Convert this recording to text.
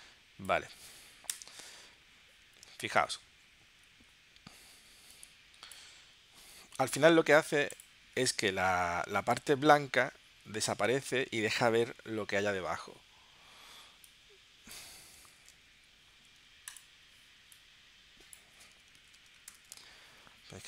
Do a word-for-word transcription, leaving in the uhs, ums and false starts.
Vale. Fijaos. Al final lo que hace es que la, la parte blanca desaparece y deja ver lo que haya debajo.